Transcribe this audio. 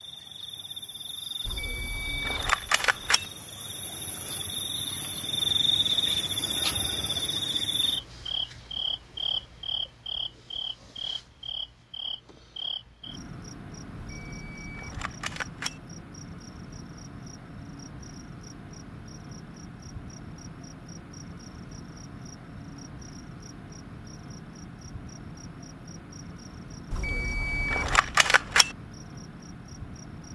(no speech)